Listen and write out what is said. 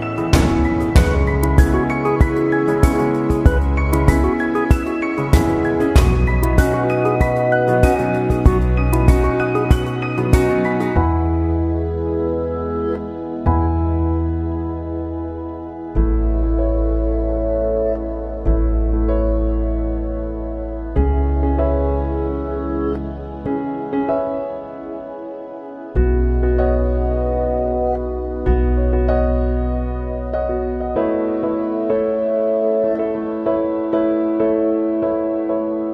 (no speech)